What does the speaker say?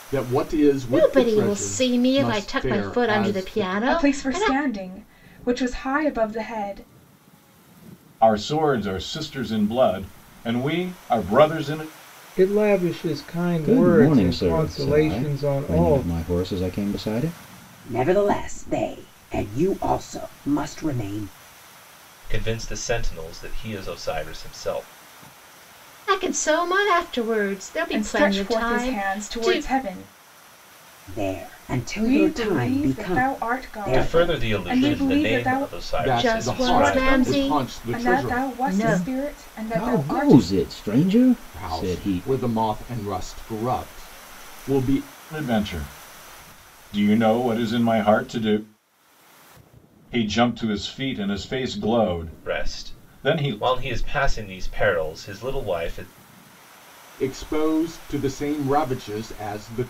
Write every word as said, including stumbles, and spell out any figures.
That what is with Nobody the will see me if I tuck my foot under the piano. A place for standing, which was high above the head. Our swords are sisters in blood, and we are brothers in it. It lavishes kind Good words morning, and sir, consolations on all. Of my horse as I came beside it. Nevertheless, they, and you also, must remain. Convince the sentinels that he is Osiris himself. I can sew them on afterwards. There'll be and plenty of time. And stretch forth his hands towards to... heaven. There, until we your time be come. Thou art God. To further the illusion, the name thou... of Osiris just was Ramsey, and that thou wast no. the spirit, and that How thou art... goes it, stranger? House, said he. Where the moth and rust corrupt will be an adventure. Do you know what is in my heart to do? He jumped to his feet, and his face glowed. Rest. Then he, while he is passing these perils, his little wife is exposed to the same ravages as the